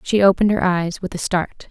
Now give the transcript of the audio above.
She opened her eyes with a start.